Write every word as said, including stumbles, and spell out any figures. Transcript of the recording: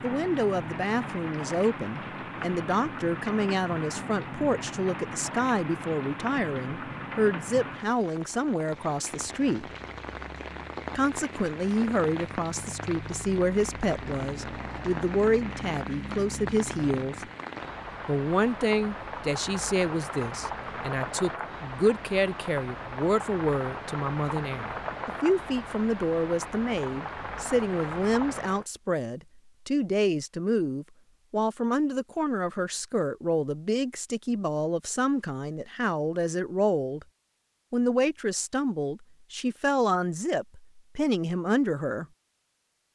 The window of the bathroom was open, and the doctor, coming out on his front porch to look at the sky before retiring, heard Zip howling somewhere across the street. Consequently, he hurried across the street to see where his pet was, with the worried Tabby close at his heels. But one thing that she said was this, and I took good care to carry it word for word to my mother and Annie. A few feet from the door was the maid, sitting with limbs outspread, too dazed to move, while from under the corner of her skirt rolled a big sticky ball of some kind that howled as it rolled. When the waitress stumbled, she fell on Zip, pinning him under her.